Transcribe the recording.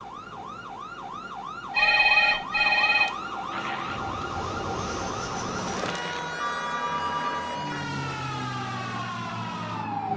(no speech)